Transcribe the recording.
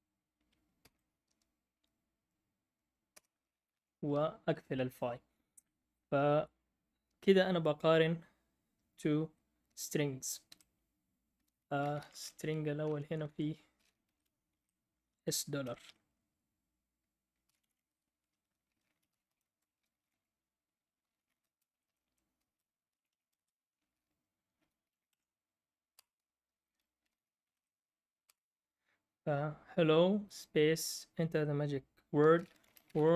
وأقفل الفايل. فكده أنا بقارن two strings. string الأول هنا في $. hello space enter the magic word